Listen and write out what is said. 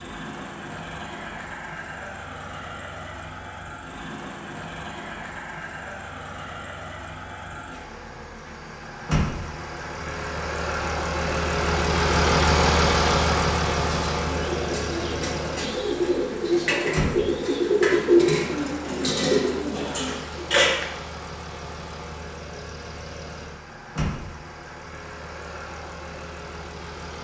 (no speech)